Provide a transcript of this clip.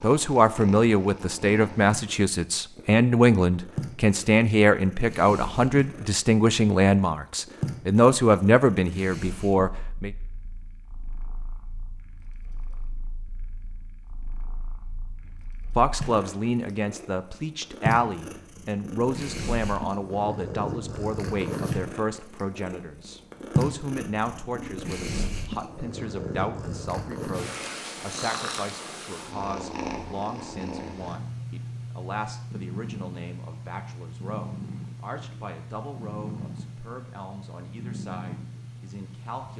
Those who are familiar with the state of Massachusetts and New England can stand here and pick out 100 distinguishing landmarks, and those who have never been here before may Foxgloves lean against the pleached alley, and roses clamor on a wall that doubtless bore the weight of their first progenitors. Those whom it now tortures with its hot pincers of doubt and self-reproach are sacrificed to a cause long since won. Alas, for the original name of Bachelor's Row, arched by a double row of superb elms on either side, is incalculable.